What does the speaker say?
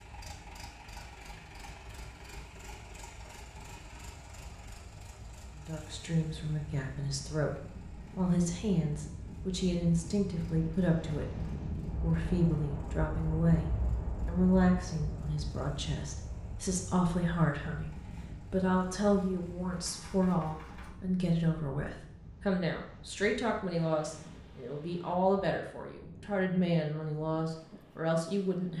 Dark streams from a gap in his throat, while his hands, which he had instinctively put up to it, were feebly dropping away and relaxing on his broad chest. This is awfully hard, honey, but I'll tell you once for all and get it over with. Come now, straight talk, Moneylaws, and it'll be all the better for you. Retarded man, Moneylaws, or else you wouldn't